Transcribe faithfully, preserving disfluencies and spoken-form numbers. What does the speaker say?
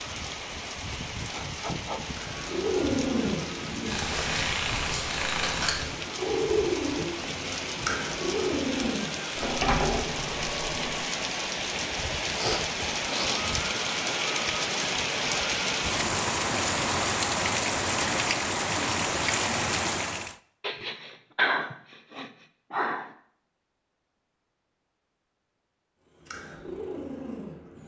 (no speech)